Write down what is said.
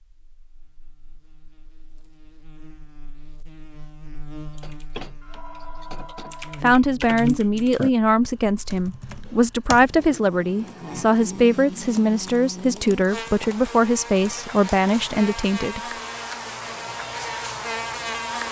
Found his barons immediately in arms against him, was deprived of his liberty, saw his favorites, his ministers, his tutor, butchered before his face, or banished and attainted.